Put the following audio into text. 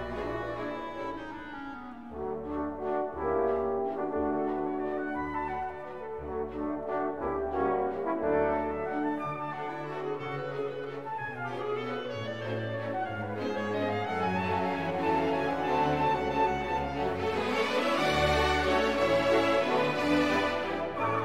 (no speech)